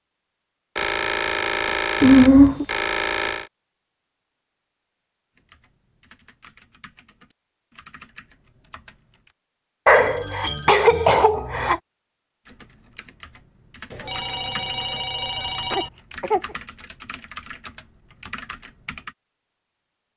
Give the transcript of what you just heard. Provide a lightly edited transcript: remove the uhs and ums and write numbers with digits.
(no speech)